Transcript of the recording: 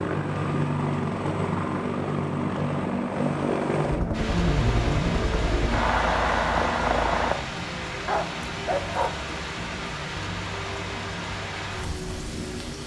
(no speech)